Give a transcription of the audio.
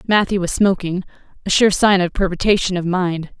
Matthew was smoking, a sure sign of perturbation of mind.